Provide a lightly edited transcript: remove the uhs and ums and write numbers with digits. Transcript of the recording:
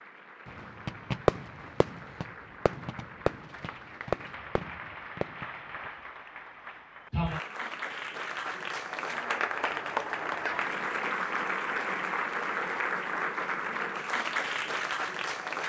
(no speech)